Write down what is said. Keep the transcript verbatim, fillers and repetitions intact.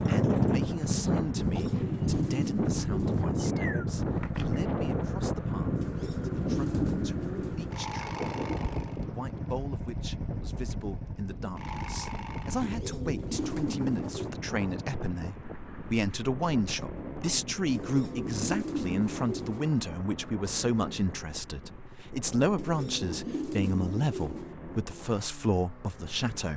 and, making a sign to me to deaden the sound of my steps, he led me across the path to the trunk to a beech tree, the white bole of which was visible in the darkness. As I had to wait twenty minutes for the train at Epinay, we entered a wine shop. This tree grew exactly in front of the window in which we were so much interested, its lower branches being on a level with the first floor of the chateau.